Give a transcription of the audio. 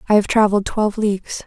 I have traveled 12 leagues.